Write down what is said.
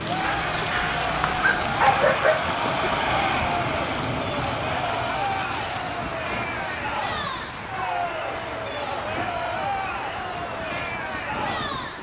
(no speech)